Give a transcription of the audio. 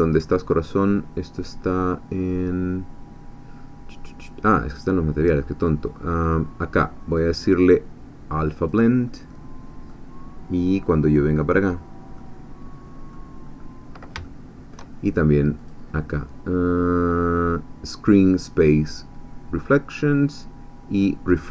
¿Dónde estás, corazón? Esto está en... Ah, es que están los materiales, qué tonto. Acá voy a decirle alpha blend. Y cuando yo venga para acá. Y también acá. Screen space reflections y reflections.